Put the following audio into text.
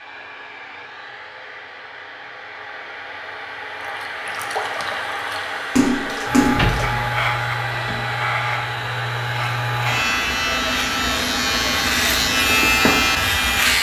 (no speech)